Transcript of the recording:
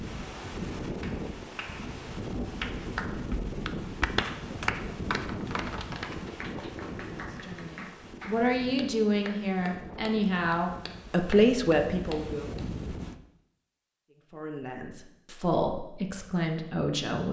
What are you doing here, anyhow? A place where people go for foreign lands. Full, exclaimed Ojo